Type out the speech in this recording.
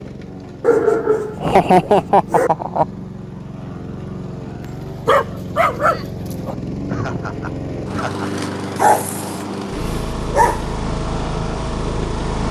(no speech)